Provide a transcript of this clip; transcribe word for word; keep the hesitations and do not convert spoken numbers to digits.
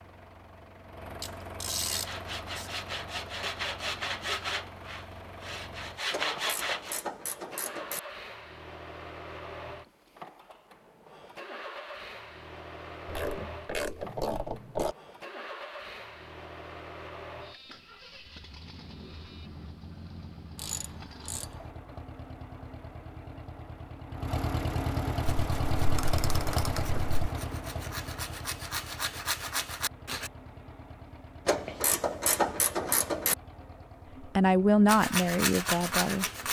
And I will not marry your goddaughter.